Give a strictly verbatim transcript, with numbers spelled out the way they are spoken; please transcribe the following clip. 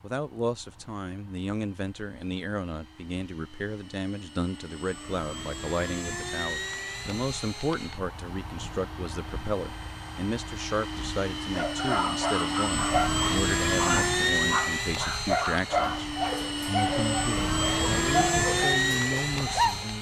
Without loss of time, the young inventor and the aeronaut began to repair the damage done to the Red Cloud by colliding with the tower. The most important part to reconstruct was the propeller, and Mister Sharp decided to make two instead of one in order to have enough for one in case of future accidents.